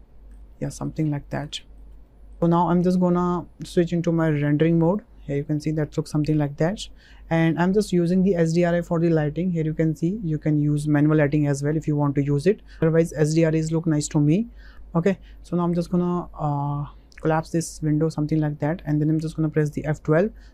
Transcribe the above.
Yeah, something like that. So now I'm just gonna switch into my rendering mode. Here you can see that looks something like that, and I'm just using the SDRI for the lighting. Here you can see you can use manual lighting as well if you want to use it, otherwise SDRIs look nice to me. Okay, so now I'm just gonna collapse this window, something like that, and then I'm just gonna press the F12.